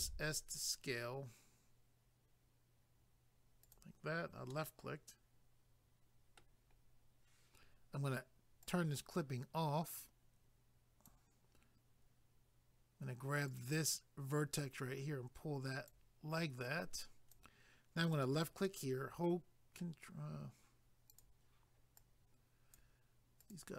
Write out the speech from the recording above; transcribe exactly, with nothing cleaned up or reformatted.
S to scale like that. I left clicked. I'm going to turn this clipping off. I'm going to grab this vertex right here and pull that like that. Now I'm going to left click here, hold control. These guys